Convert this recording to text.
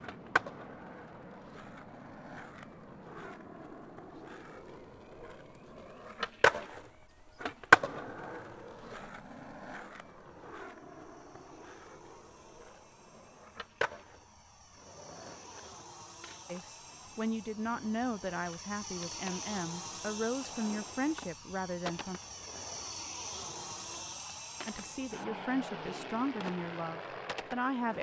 When you did not know that I was happy with M.M. arose from your friendship rather than from... And to see that your friendship is stronger than your love, that I have